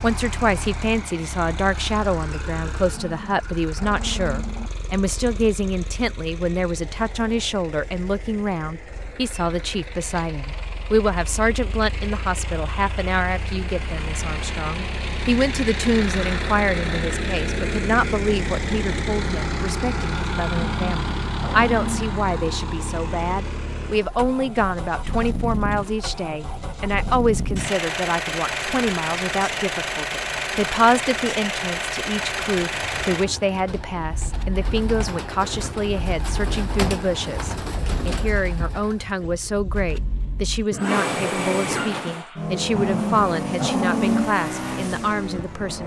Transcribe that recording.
Once or twice he fancied he saw a dark shadow on the ground close to the hut, but he was not sure, and was still gazing intently when there was a touch on his shoulder, and looking round, he saw the chief beside him. "We will have Sergeant Blunt in the hospital half an hour after you get there, Miss Armstrong." He went to the Tombs and inquired into his case, but could not believe what Peter told him respecting his mother and family. "I don't see why they should be so bad. We have only gone about 24 miles each day, and I always considered that I could walk 20 miles without difficulty." They paused at the entrance to each kloof through which they had to pass, and the Fingos went cautiously ahead, searching through the bushes. And hearing her own tongue was so great that she was not capable of speaking, and she would have fallen had she not been clasped in the arms of the person